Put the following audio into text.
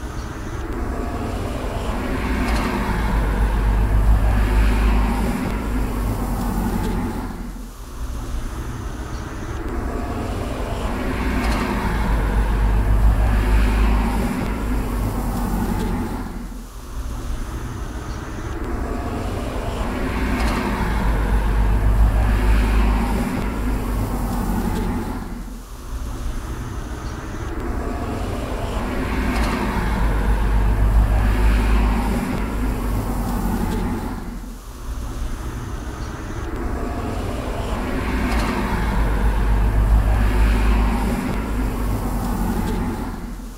(no speech)